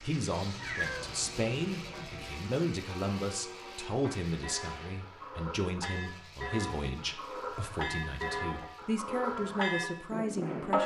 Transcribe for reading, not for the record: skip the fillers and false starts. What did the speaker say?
Pinzon went to Spain, became known to Columbus, told him the discovery, and joined him on his voyage of 1492. These characters made a surprising impression